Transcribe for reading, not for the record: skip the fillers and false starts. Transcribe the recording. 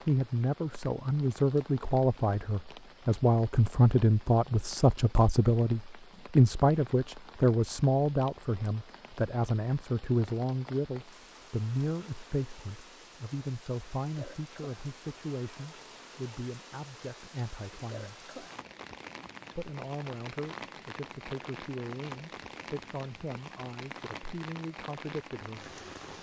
He had never so unreservedly qualified her as while confronted in thought with such a possibility, in spite of which there was small doubt for him that as an answer to his long riddle, the mere effacement of even so fine a feature of his situation would be an abject anticlimax. Put an arm round her, as if to take her to her room, fixed on him eyes that appealingly contradicted her.